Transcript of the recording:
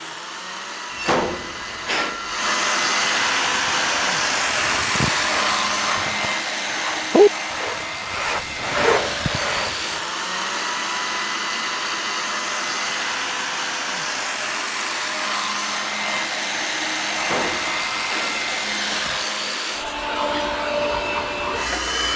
(no speech)